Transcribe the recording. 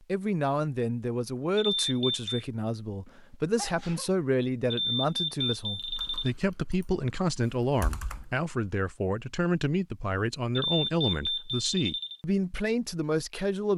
Every now and then there was a word or two which was recognizable, but this happened so rarely that it amounted to little. They kept the people in constant alarm. Alfred, therefore, determined to meet the pirates on their own element, the sea. It had been plain to the most casual